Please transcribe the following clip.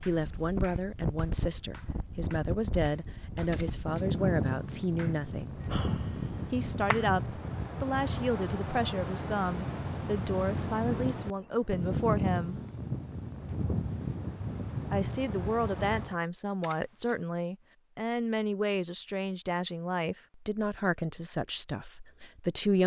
He left one brother and one sister. His mother was dead, and of his father's whereabouts he knew nothing. He started up. The lash yielded to the pressure of his thumb. The door silently swung open before him. I seed the world at that time somewhat, certainly, and many ways a strange, dashing life. Did not hearken to such stuff. The two young